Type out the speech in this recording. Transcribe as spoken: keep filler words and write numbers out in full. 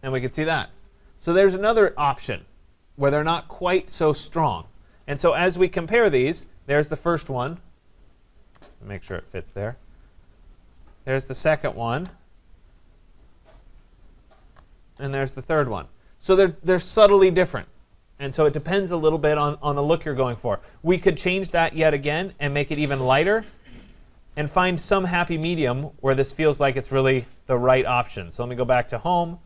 And we can see that. So there's another option where they're not quite so strong. And so as we compare these, there's the first one. Make sure it fits there. There's the second one. And there's the third one. So they're, they're subtly different. And so it depends a little bit on, on the look you're going for. We could change that yet again and make it even lighter and find some happy medium where this feels like it's really the right option. So let me go back to home.